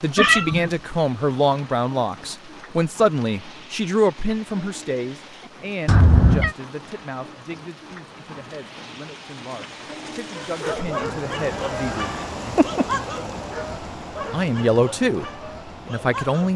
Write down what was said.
The gypsy began to comb her long brown locks, when suddenly she drew a pin from her stays, and just as the titmouse digged its goose into the heads of linnets and larks, Pippi dug the pin into the head of Zizi. I am yellow too, and if I could only